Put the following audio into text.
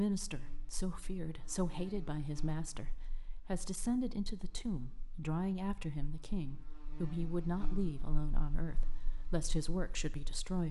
minister, so feared, so hated by his master, has descended into the tomb, drawing after him the king, whom he would not leave alone on earth, lest his work should be destroyed.